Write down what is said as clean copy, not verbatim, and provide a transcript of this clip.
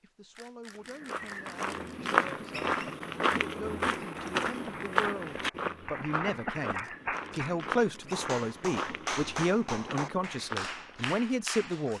If the swallow would only come down, he would go with him to the end of the world. But he never came. He held close to the swallow's beak, which he opened unconsciously, and when he had sipped the water,